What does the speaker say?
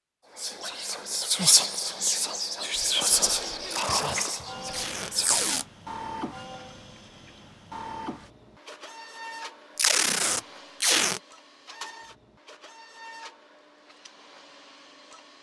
(no speech)